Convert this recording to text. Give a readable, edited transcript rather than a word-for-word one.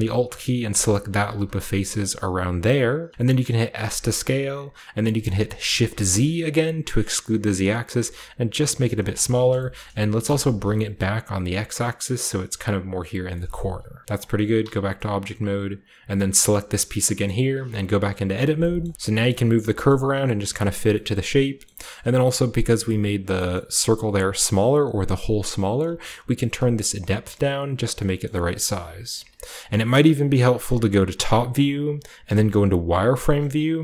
the Alt key and select that loop of faces around there, and then you can hit S to scale, and then you can hit Shift Z again to exclude the Z-axis and just make it a bit smaller. And let's also bring it back on the X-axis so it's kind of more here in the corner. That's pretty good. Go back to object mode and then select this piece again here and go back into edit mode. So now you can move the curve around and just kind of fit it to the shape. And then also, because we made the circle there smaller, or the hole smaller, we can turn this depth down just to make it the right size. And it might even be helpful to go to top view and then go into wireframe view